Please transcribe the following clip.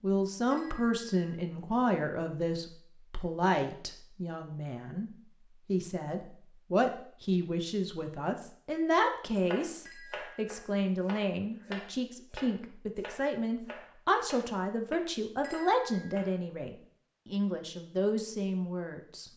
Will some person inquire of this polite young man," he said, "what he wishes with us?" "In that case," exclaimed Elaine, her cheeks pink with excitement, "I shall try the virtue of the legend, at any rate." "English of those same words.